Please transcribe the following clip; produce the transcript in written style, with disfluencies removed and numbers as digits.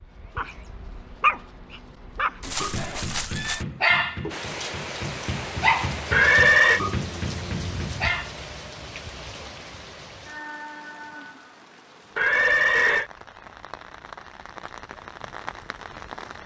(no speech)